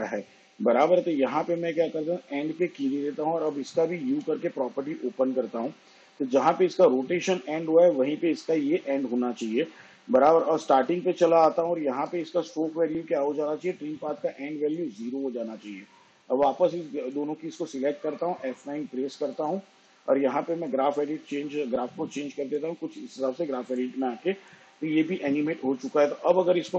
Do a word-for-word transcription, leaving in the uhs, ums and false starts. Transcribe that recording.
है बराबर है। तो यहाँ पे मैं क्या करता हूँ, एंड पे की दे देता हूँ और अब इसका भी यू करके प्रॉपर्टी ओपन करता हूँ। तो जहाँ पे इसका रोटेशन एंड हुआ है वहीं पे इसका ये एंड होना चाहिए बराबर। और स्टार्टिंग पे चला आता हूँ और यहाँ पे इसका स्ट्रोक वैल्यू क्या हो जाना चाहिए, ट्री पाथ का एंड वैल्यू जीरो हो जाना चाहिए। अब वापस इस दोनों की इसको सिलेक्ट करता हूँ, एफ नाइन प्रेस करता हूँ और यहाँ पे मैं ग्राफ एडिट चेंज ग्राफ को चेंज कर देता हूँ कुछ इस हिसाब से ग्राफ एडिट में आके। तो ये भी एनिमेट हो चुका है। तो अब अगर इसको